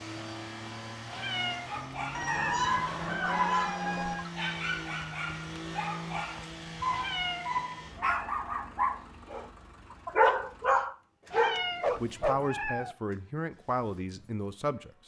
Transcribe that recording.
which powers pass for inherent qualities in those subjects.